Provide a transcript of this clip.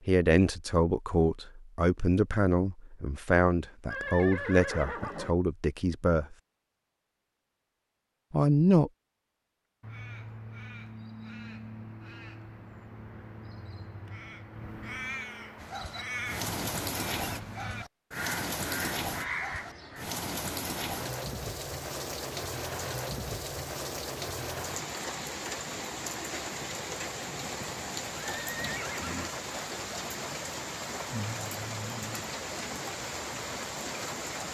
He had entered Talbot Court, opened a panel, and found that old letter that told of Dickie's birth. I'm not.